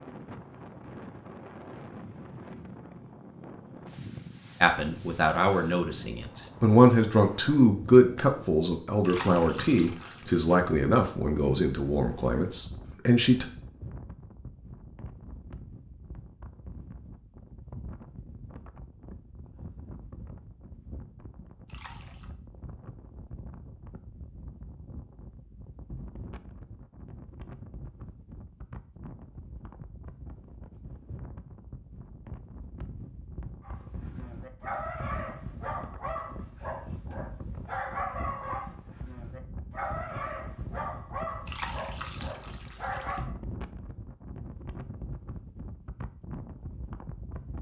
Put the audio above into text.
Happen without our noticing it. When one has drunk 2 good cupfuls of elderflower tea, 'tis likely enough one goes into warm climates. And she